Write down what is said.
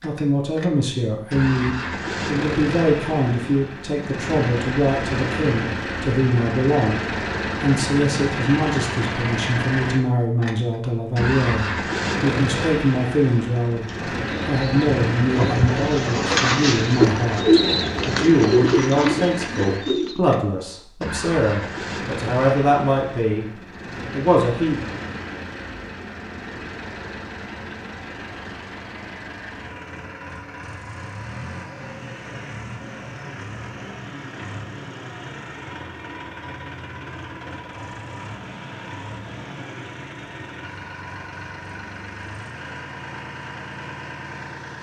Nothing whatever, monsieur, only it would be very kind if you would take the trouble to write to the king, to whom I belong, and solicit His Majesty's permission for me to marry Mademoiselle de la Valliere. You have mistaken my feelings, Raoul. I have more than mere indulgence for you in my heart. A duel would be nonsensical, bloodless, absurd, but however that might be, it was a heap.